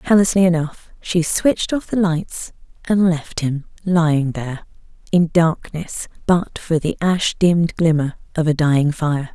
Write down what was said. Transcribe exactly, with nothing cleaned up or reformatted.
Callously enough, she switched off the lights and left him lying there, in darkness but for the ash-dimmed glimmer of a dying fire.